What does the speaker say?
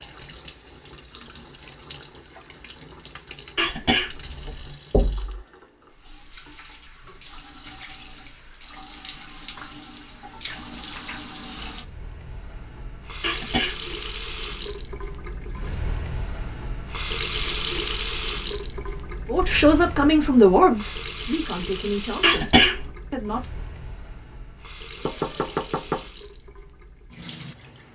What shows up coming from the wards? We can't take any chances. Not